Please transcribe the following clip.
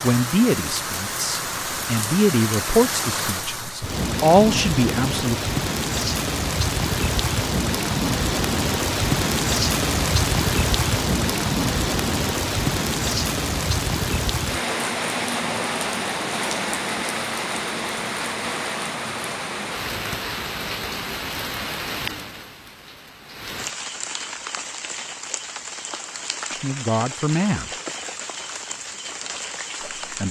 When deity speaks, and deity reports the speeches, all should be absolutely of God for man.